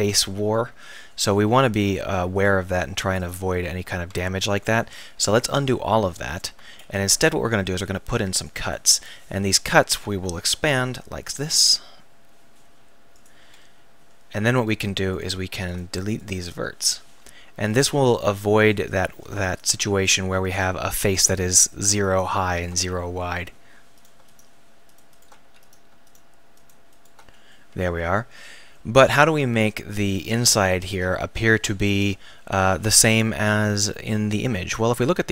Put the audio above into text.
space war. So we want to be aware of that and try and avoid any kind of damage like that. So let's undo all of that. And instead what we're going to do is we're going to put in some cuts. And these cuts we will expand like this. And then what we can do is we can delete these verts. And this will avoid that situation where we have a face that is 0 high and 0 wide. There we are. But how do we make the inside here appear to be the same as in the image? Well, if we look at the